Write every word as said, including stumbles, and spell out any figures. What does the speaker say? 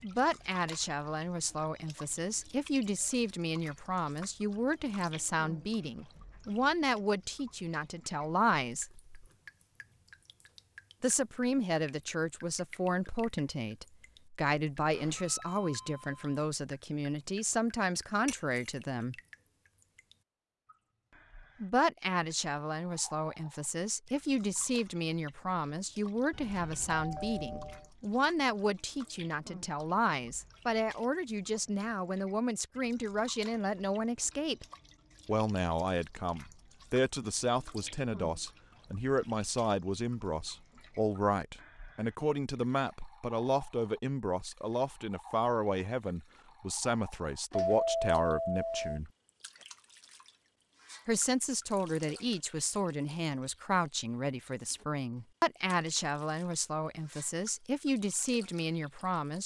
But, added Chauvelin with slow emphasis, if you deceived me in your promise, you were to have a sound beating, one that would teach you not to tell lies. The supreme head of the church was a foreign potentate, guided by interests always different from those of the community, sometimes contrary to them. But, added Chauvelin with slow emphasis, if you deceived me in your promise, you were to have a sound beating, one that would teach you not to tell lies. But I ordered you just now when the woman screamed to rush in and let no one escape. Well now, I had come. There to the south was Tenedos, and here at my side was Imbros. All right, and according to the map, but aloft over Imbros, aloft in a faraway heaven, was Samothrace, the watchtower of Neptune. Her senses told her that each, with sword in hand, was crouching, ready for the spring. But, added Chauvelin with slow emphasis, if you deceived me in your promise,